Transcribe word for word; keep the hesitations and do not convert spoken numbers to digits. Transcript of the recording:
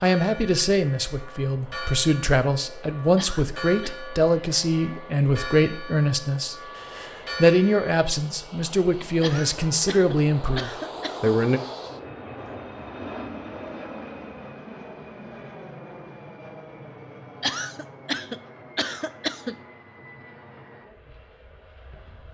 "I am happy to say, Miss Wickfield," pursued Traddles, at once with great delicacy and with great earnestness, "that in your absence Mister Wickfield has considerably improved." There were no